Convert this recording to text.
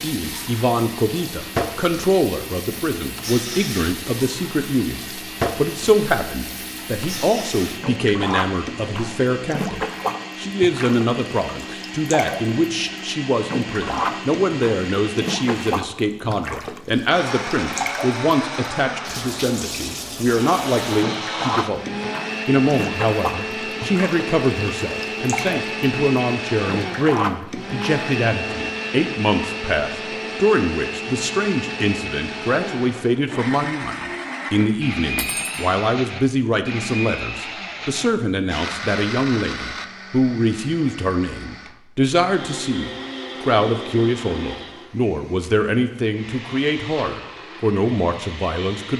Ivan Kovita, controller of the prison, was ignorant of the secret union, but it so happened that he also became enamored of his fair captain. She lives in another province to that in which she was imprisoned. No one there knows that she is an escaped convict, and as the prince was once attached to this embassy, we are not likely to divulge. In a moment, however, she had recovered herself and sank into an armchair in a grave, dejected attitude. 8 months passed, during which the strange incident gradually faded from my mind. In the evening, while I was busy writing some letters, the servant announced that a young lady, who refused her name, desired to see a crowd of curious onlookers. Nor was there anything to create horror, for no marks of violence could